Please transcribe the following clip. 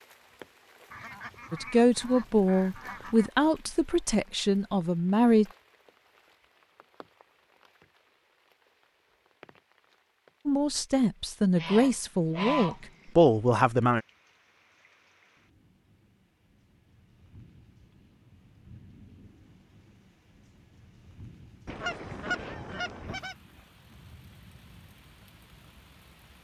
Would go to a ball without the protection of a married more steps than a graceful walk. Ball will have the marriage.